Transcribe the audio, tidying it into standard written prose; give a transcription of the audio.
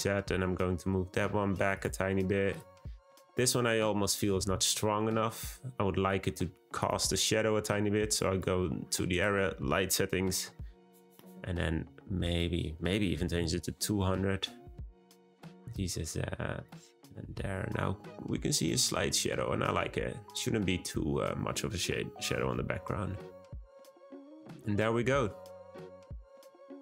set, and I'm going to move that one back a tiny bit. This one I almost feel is not strong enough. I would like it to cast a shadow a tiny bit, so I go to the area light settings and then maybe even change it to 200. This is that, and there. Now we can see a slight shadow, and I like it. Shouldn't be too much of a shadow on the background. And there we go.